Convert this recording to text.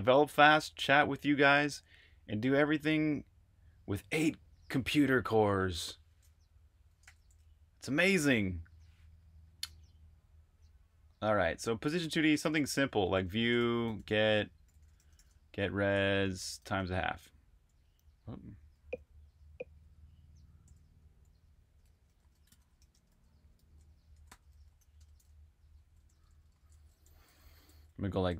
develop fast, chat with you guys, and do everything with 8 computer cores. It's amazing. Alright, so position 2D, something simple like view, get res times a half. I'm gonna go like